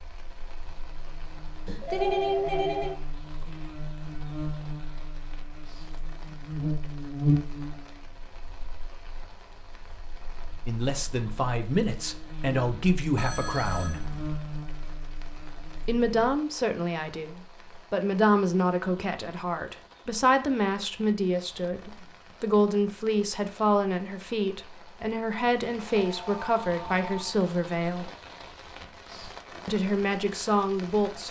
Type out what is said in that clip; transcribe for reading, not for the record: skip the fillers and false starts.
In less than 5 minutes, and I'll give you half a crown. In Madame, certainly I do. But Madame is not a coquette at heart. Beside the mast Medea stood. The golden fleece had fallen at her feet, and her head and face were covered by her silver veil. Did her magic song, the bolt